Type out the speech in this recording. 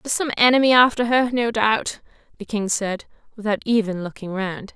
"There's some enemy after her, no doubt," the king said, without even looking round.